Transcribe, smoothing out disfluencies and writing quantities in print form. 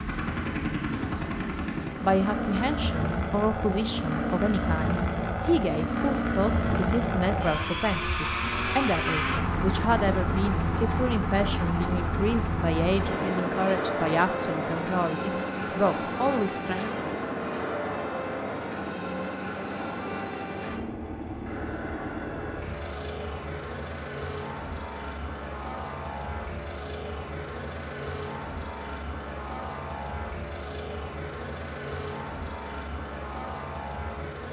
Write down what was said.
By apprehension or opposition of any kind, he gave full scope to his natural propensity, and that is, which had ever been his ruling passion being increased by age and encouraged by absolute authority, broke all restraint.